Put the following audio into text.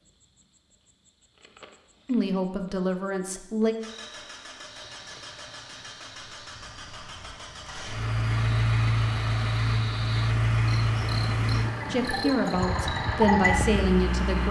Only hope of deliverance lay. Hereabouts, then by sailing into the